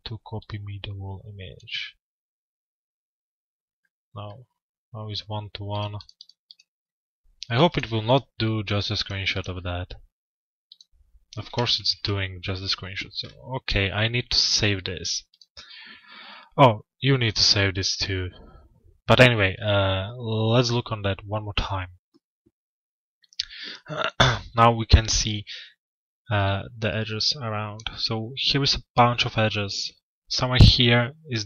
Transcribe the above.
to copy me the whole image. Now is 1:1. I hope it will not do just a screenshot of that. Of course it's doing just a screenshot. So okay, I need to save this. Oh, you need to save this too. But anyway, let's look on that one more time. Now we can see the edges around. So here is a bunch of edges. Somewhere here is